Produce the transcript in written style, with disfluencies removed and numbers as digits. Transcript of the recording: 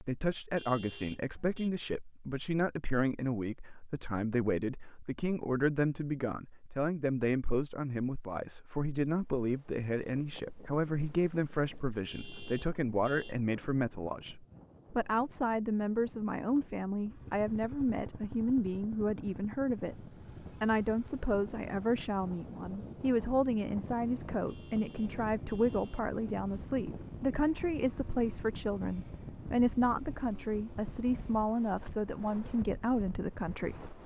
They touched at Augustine, expecting the ship, but she not appearing in a week, the time they waited, the king ordered them to be gone, telling them they imposed on him with lies, for he did not believe they had any ship. However, he gave them fresh provision. They took in water and made for Methelage. But outside the members of my own family, I have never met a human being who had even heard of it. And I don't suppose I ever shall meet one. He was holding it inside his coat, and it contrived to wiggle partly down the sleeve. The country is the place for children, and if not the country, a city small enough so that one can get out into the country.